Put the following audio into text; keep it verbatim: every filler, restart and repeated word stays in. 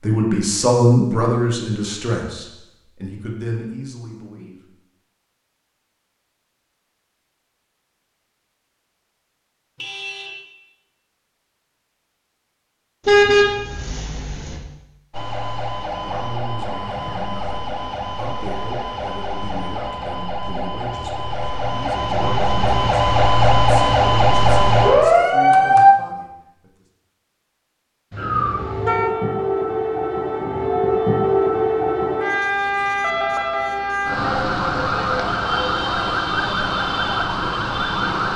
They would be sullen brothers in distress, and he could then easily believe.